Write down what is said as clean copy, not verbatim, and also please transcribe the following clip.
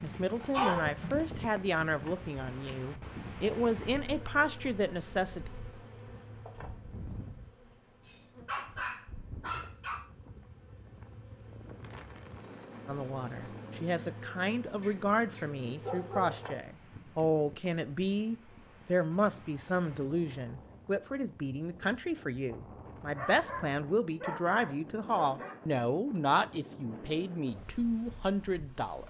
Miss Middleton, when I first had the honor of looking on you, it was in a posture that necessitated... on the water. She has a kind of regard for me through Crossjay. Oh, can it be? There must be some delusion. Whitford is beating the country for you. My best plan will be to drive you to the Hall. No, not if you paid me $200.